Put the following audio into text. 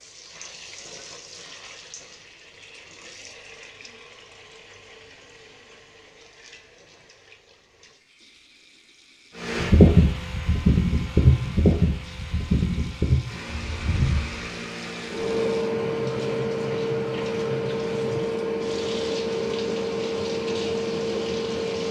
(no speech)